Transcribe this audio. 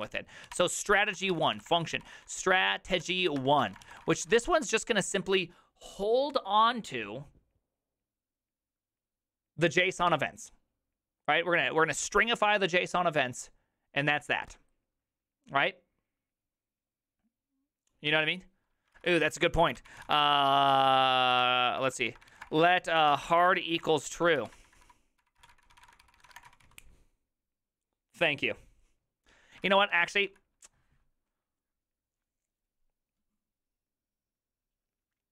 with it. So strategy 1, function. Strategy 1, which this one's just going to simply hold on to the JSON events. Right? We're gonna stringify the JSON events, and that's that. Right? You know what I mean? Ooh, that's a good point. Let's see. Let hard equals true. Thank you. You know what? Actually,